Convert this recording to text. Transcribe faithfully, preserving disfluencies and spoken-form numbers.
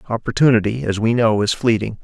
Opportunity, as we know, is fleeting.